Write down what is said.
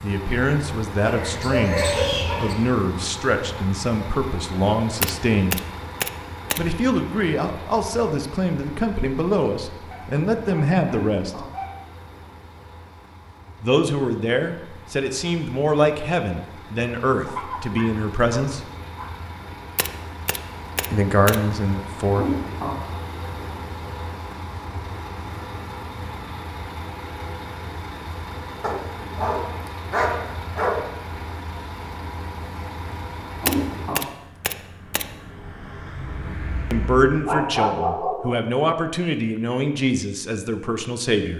The appearance was that of strains, of nerves stretched in some purpose long sustained. But if you'll agree, I'll sell this claim to the company below us, and let them have the rest. Those who were there said it seemed more like heaven than earth to be in her presence. The gardens and the fort. Burden for children who have no opportunity of knowing Jesus as their personal Savior.